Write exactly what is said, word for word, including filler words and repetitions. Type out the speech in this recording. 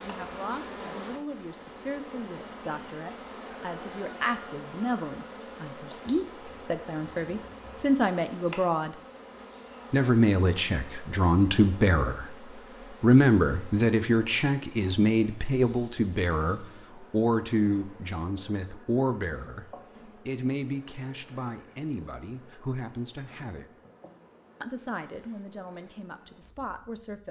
You have lost a little of your satirical wit, Doctor X, as of your active benevolence, I perceive, said Clarence Hervey, since I met you abroad. Never mail a check drawn to bearer. Remember that if your check is made payable to bearer or to John Smith or bearer, it may be cashed by anybody who happens to have it. Decided when the gentleman came up to the spot where Sir Philip